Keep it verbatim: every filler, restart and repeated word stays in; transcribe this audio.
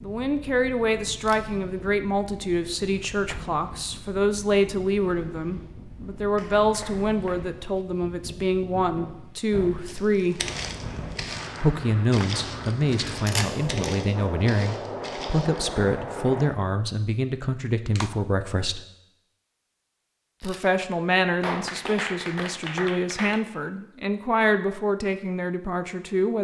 The wind carried away the striking of the great multitude of city church clocks, for those lay to leeward of them, but there were bells to windward that told them of its being one, two, three. Pokey and Gnomes, amazed to find how intimately they know Veneering, pluck up spirit, fold their arms, and begin to contradict him before breakfast. Professional manner, then suspicious of Mister Julius Hanford, inquired before taking their departure too whether